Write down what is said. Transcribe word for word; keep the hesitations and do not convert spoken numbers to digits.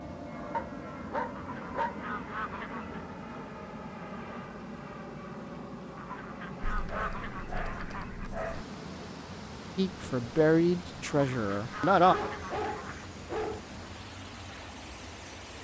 Seek for buried treasure. Not up.